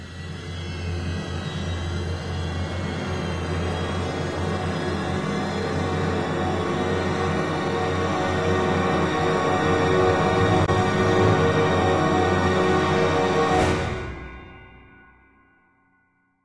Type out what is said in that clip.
(no speech)